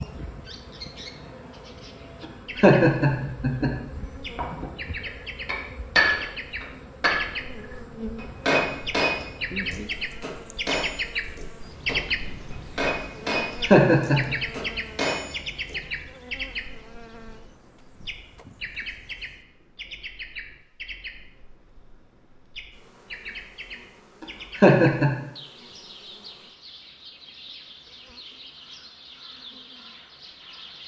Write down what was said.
(no speech)